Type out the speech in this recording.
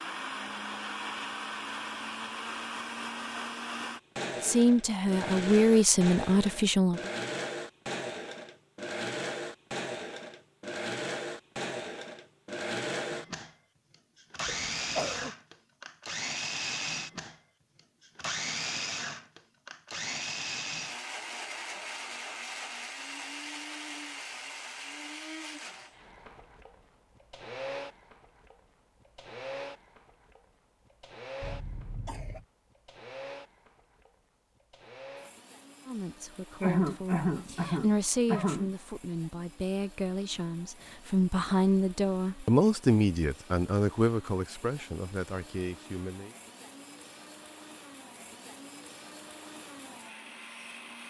Seemed to her a wearisome and artificial. Were called for and received from the footman by bare girlish arms from behind the door. The most immediate and unequivocal expression of that archaic human nature.